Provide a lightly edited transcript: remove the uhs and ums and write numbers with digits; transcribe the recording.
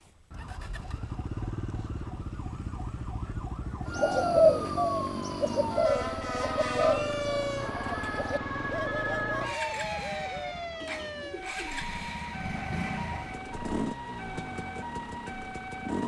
(no speech)